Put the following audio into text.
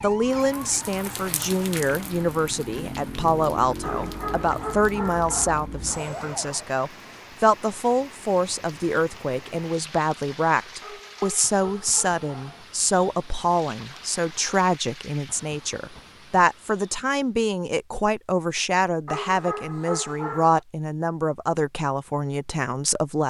The Leland Stanford Junior University at Palo Alto, about 30 miles south of San Francisco, felt the full force of the earthquake and was badly wrecked. It was so sudden, so appalling, so tragic in its nature, that for the time being it quite overshadowed the havoc and misery wrought in a number of other California towns of less